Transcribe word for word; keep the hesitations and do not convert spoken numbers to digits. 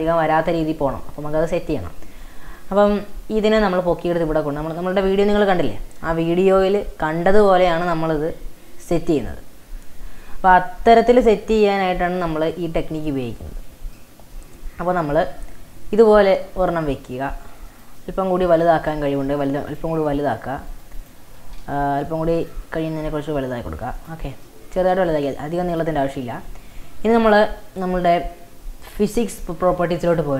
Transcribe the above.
അധികം വരാത്ത രീതിയിൽ പോകണം. അപ്പോൾ നമുക്കത് സെറ്റ് ചെയ്യണം. അപ്പം ഇതിനെ നമ്മൾ പൊക്കിയെടുത്ത് ഇവിടെ കൊണ്ട് നമ്മൾ നമ്മളുടെ വീഡിയോ നിങ്ങൾ കണ്ടില്ലേ, ആ വീഡിയോയിൽ കണ്ടതുപോലെയാണ് നമ്മളിത് സെറ്റ് ചെയ്യുന്നത്. അപ്പോൾ അത്തരത്തിൽ സെറ്റ് ചെയ്യാനായിട്ടാണ് നമ്മൾ ഈ ടെക്നിക്ക് ഉപയോഗിക്കുന്നത്. അപ്പോൾ നമ്മൾ ഇതുപോലെ ഒരെണ്ണം വയ്ക്കുക. അല്പം കൂടി വലുതാക്കാൻ കഴിവുണ്ട്, വലുത് അല്പം കൂടി വലുതാക്കുക, അല്പം കൂടി കഴിയുന്നതിനെക്കുറിച്ച് വലുതാക്കി കൊടുക്കുക. ഓക്കെ, ചെറുതായിട്ട് വലുതാക്കി, അധികം നീളത്തിൻ്റെ ആവശ്യമില്ല. ഇനി നമ്മൾ നമ്മളുടെ ഫിസിക്സ് പ്രോപ്പർട്ടീസിലോട്ട് പോയി